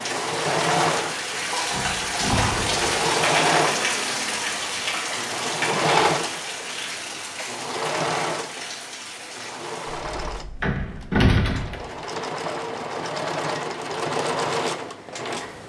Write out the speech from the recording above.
(no speech)